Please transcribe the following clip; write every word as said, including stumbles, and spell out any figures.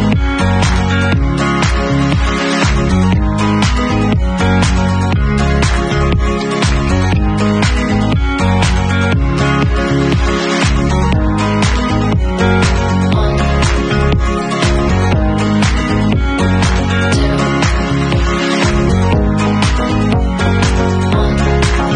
(no speech)